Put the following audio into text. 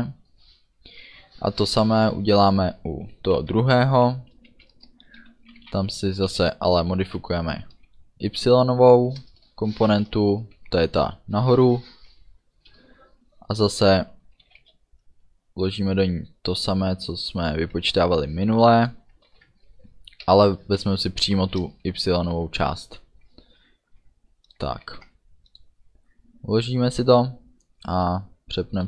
A to samé uděláme u toho druhého. Tam si zase ale modifikujeme y-novou komponentu, to je ta nahoru. A zase vložíme do ní to samé, co jsme vypočítávali minulé, ale vezmeme si přímo tu y-novou část. Tak. Vložíme si to a přepneme